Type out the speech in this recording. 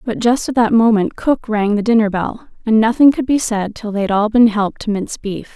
But just at that moment, cook rang the dinner bell, and nothing could be said till they'd all been helped to mince beef.